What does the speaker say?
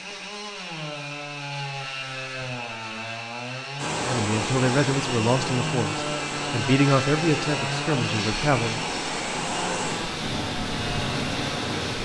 Enemy artillery regiments were lost in the forest, and beating off every attempt of skirmishers or cavalry.